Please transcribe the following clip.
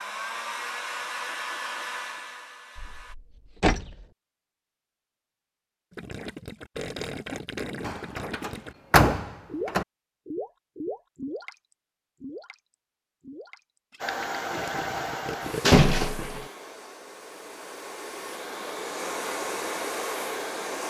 (no speech)